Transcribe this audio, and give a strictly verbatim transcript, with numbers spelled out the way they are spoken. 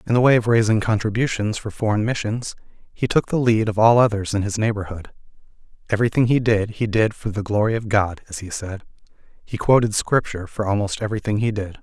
In the way of raising contributions for foreign missions, he took the lead of all others in his neighborhood. Everything he did, he did for the glory of God, as he said. He quoted Scripture for almost everything he did.